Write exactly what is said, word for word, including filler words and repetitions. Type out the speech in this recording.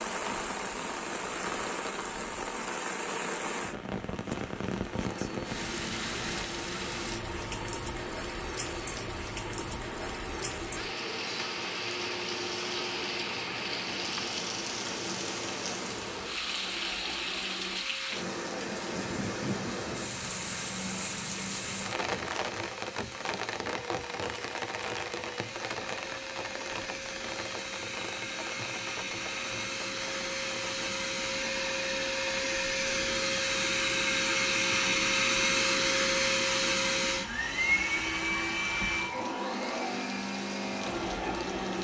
(no speech)